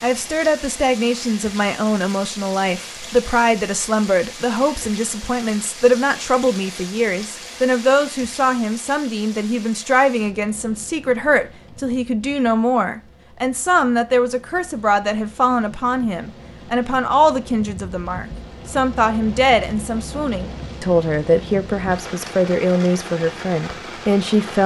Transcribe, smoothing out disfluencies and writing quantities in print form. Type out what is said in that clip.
I have stirred up the stagnations of my own emotional life, the pride that has slumbered, the hopes and disappointments that have not troubled me for years. Then of those who saw him, some deemed that he had been striving against some secret hurt till he could do no more, and some that there was a curse abroad that had fallen upon him, and upon all the kindreds of the Mark. Some thought him dead, and some swooning. Told her that here perhaps was further ill news for her friend, and she felt